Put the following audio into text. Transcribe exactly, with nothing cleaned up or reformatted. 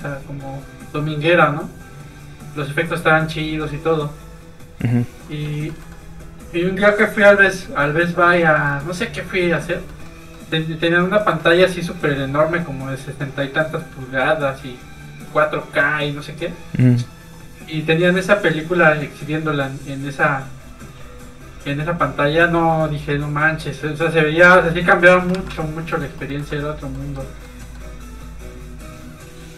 O sea, como dominguera, ¿no? Los efectos estaban chidos y todo. Uh-huh. Y, y un día que fui al Best, al Best Buy a... no sé qué fui a hacer. Tenían una pantalla así súper enorme, como de sesenta y tantas pulgadas y cuatro K y no sé qué. Uh-huh. Y tenían esa película exhibiéndola en, en esa... en esa pantalla. No, dije, no manches, o sea, se veía, así cambiaba mucho, mucho la experiencia, era otro mundo.